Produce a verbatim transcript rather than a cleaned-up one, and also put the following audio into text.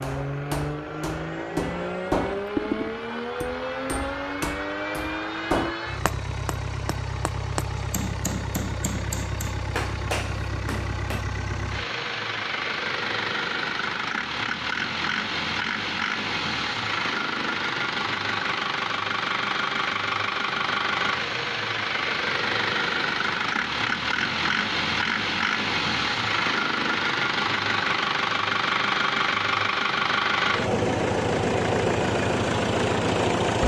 (no speech)